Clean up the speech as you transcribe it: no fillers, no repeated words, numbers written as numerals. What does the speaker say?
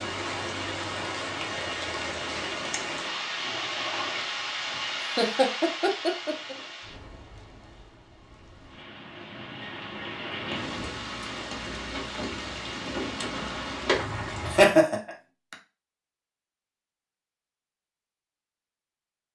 (no speech)